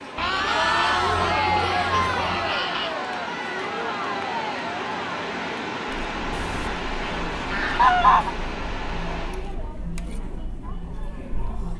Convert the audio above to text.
(no speech)